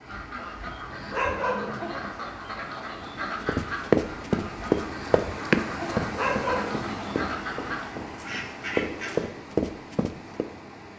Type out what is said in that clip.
(no speech)